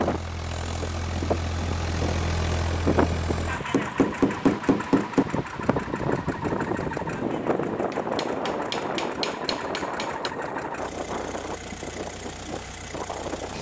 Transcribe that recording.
(no speech)